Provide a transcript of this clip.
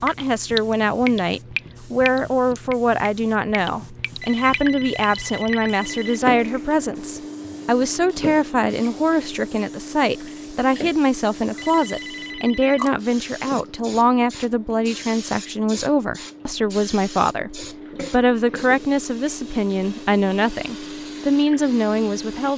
Aunt Hester went out one night, where or for what I do not know, and happened to be absent when my master desired her presence. I was so terrified and horror-stricken at the sight that I hid myself in a closet, and dared not venture out till long after the bloody transaction was over. Master was my father, but of the correctness of this opinion I know nothing. The means of knowing was withheld